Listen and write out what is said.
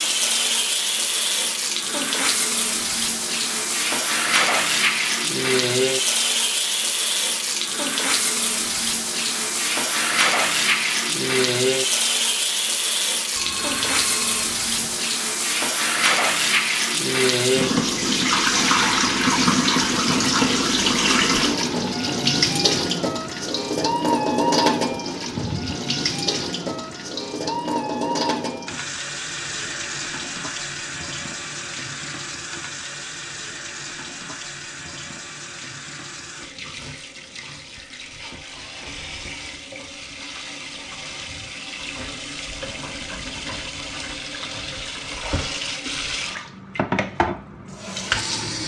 (no speech)